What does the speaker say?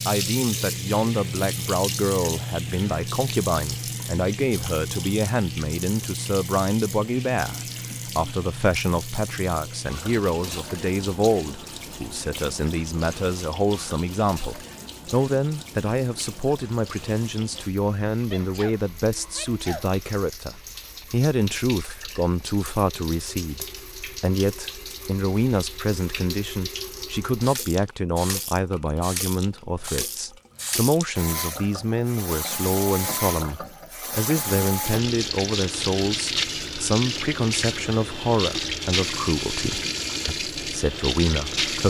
I deemed that yonder black-browed girl had been thy concubine, and I gave her to be a handmaiden to Sir Brian the Buggy Bear, after the fashion of patriarchs and heroes of the days of old, who set us in these matters a wholesome example. Know then that I have supported my pretensions to your hand in the way that best suited thy character. He had in truth gone too far to recede, and yet, in Rowena's present condition, she could not be acted on either by argument or threats. The motions of these men were slow and solemn, as if there impended over their souls some preconception of horror and of cruelty. Said Rowena,